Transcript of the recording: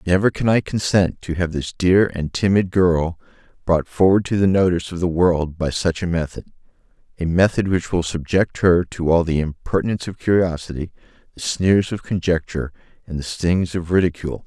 Never can I consent to have this dear and timid girl brought forward to the notice of the world by such a method which will subject her to all the impertinence of curiosity, the sneers of conjecture, and the stings of ridicule,